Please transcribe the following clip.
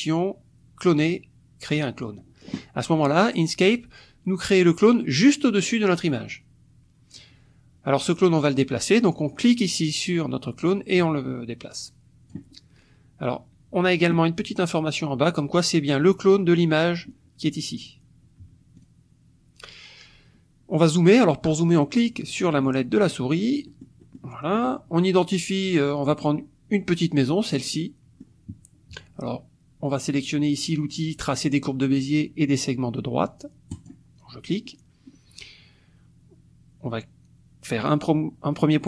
cloner, créer un clone. À ce moment-là, Inkscape nous crée le clone juste au-dessus de notre image. Alors ce clone, on va le déplacer, donc on clique ici sur notre clone et on le déplace. Alors, on a également une petite information en bas, comme quoi c'est bien le clone de l'image qui est ici. On va zoomer, alors pour zoomer, on clique sur la molette de la souris. Voilà, on identifie, on va prendre une petite maison, celle-ci. Alors, on va sélectionner ici l'outil tracer des courbes de Bézier et des segments de droite. Je clique. On va faire un premier point